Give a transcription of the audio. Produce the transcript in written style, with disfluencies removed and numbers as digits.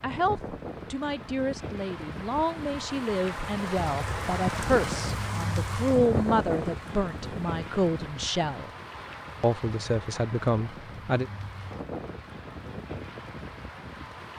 A health to my dearest lady, long may she live and well, but a curse on the cruel mother that burnt my golden shell. Awful the surface had become.